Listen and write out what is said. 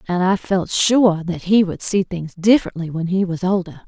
and I felt sure that he would see things differently when he was older.